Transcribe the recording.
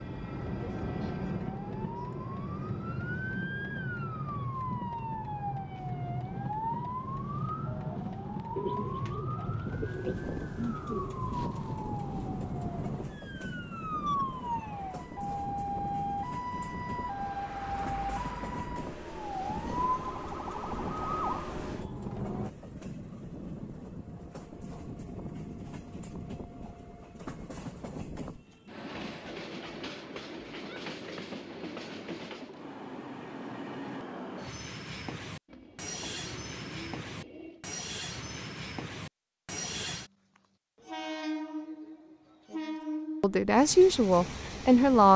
Did as usual, and her long